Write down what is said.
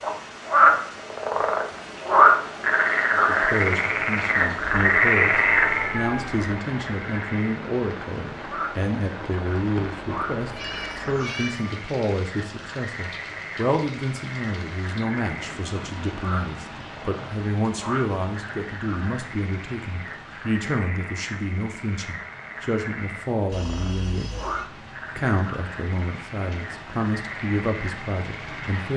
announced his intention of entering Oracle, and at De Rio's request, chose Vincent de Paul as his successor. Well did Vincent know that he was no match for such a diplomatist, but having once realized that the duty must be undertaken, he determined that there should be no flinching. Judgment would fall on the Count, after a moment's silence, promised to give up his project, and